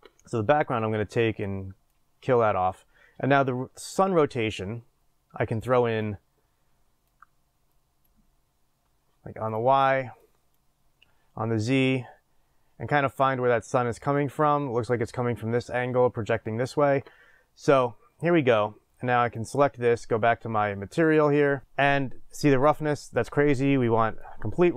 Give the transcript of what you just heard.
So the background I'm going to take and kill that off. And now the sun rotation, I can throw in like on the Y, on the Z, and kind of find where that sun is coming from. It looks like it's coming from this angle, projecting this way. So here we go. And now I can select this, go back to my material here, and see the roughness. That's crazy. We want complete